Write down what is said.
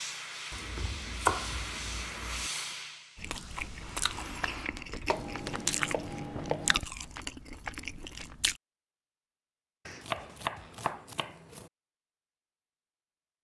(no speech)